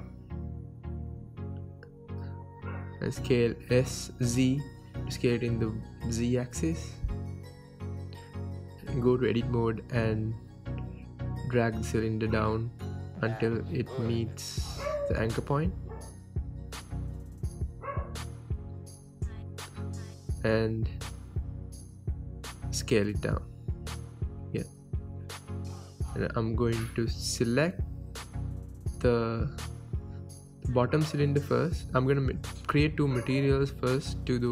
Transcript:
scale SZ to scale it in the Z axis. Go to edit mode and drag the cylinder down until it meets the anchor point, and scale it down. Yeah, and I'm going to select the bottom cylinder first. I'm going to create two materials first to do